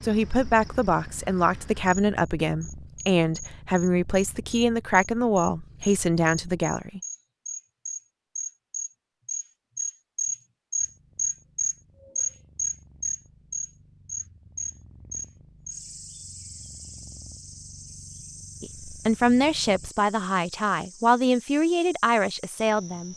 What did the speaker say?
So he put back the box and locked the cabinet up again, and, having replaced the key in the crack in the wall, hastened down to the gallery. And from their ships by the high tide, while the infuriated Irish assailed them,